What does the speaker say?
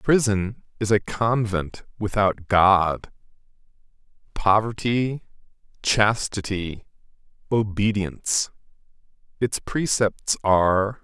Prison is a convent without God. Poverty, chastity, obedience. Its precepts are